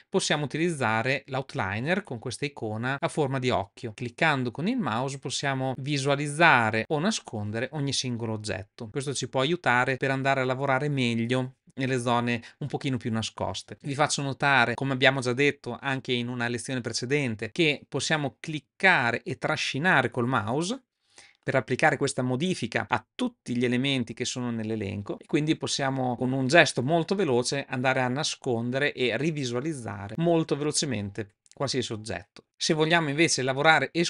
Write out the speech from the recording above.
Possiamo utilizzare l'outliner con questa icona a forma di occhio. Cliccando con il mouse possiamo visualizzare o nascondere ogni singolo oggetto. Questo ci può aiutare per andare a lavorare meglio nelle zone un pochino più nascoste. Vi faccio notare, come abbiamo già detto anche in una lezione precedente, che possiamo cliccare e trascinare col mouse per applicare questa modifica a tutti gli elementi che sono nell'elenco, e quindi possiamo con un gesto molto veloce andare a nascondere e rivisualizzare molto velocemente qualsiasi oggetto. Se vogliamo invece lavorare